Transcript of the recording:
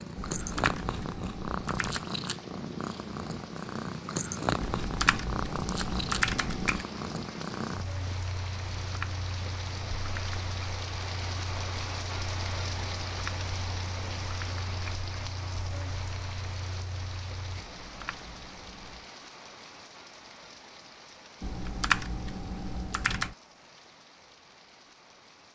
(no speech)